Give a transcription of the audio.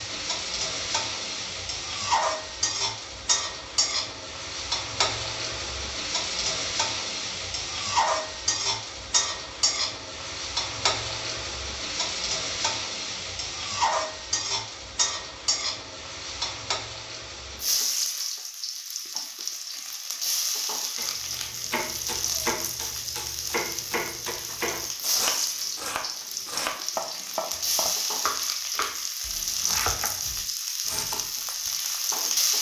(no speech)